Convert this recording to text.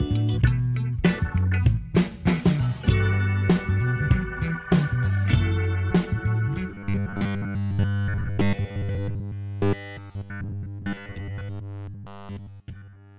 (no speech)